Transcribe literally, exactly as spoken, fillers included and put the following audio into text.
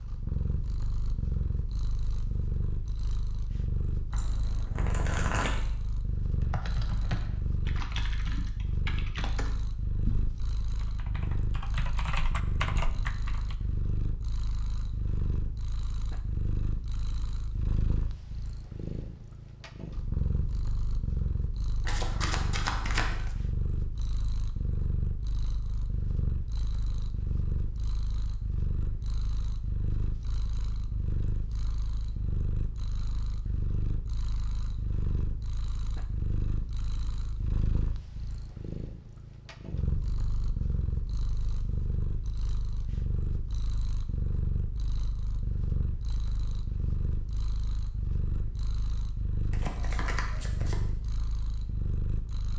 (no speech)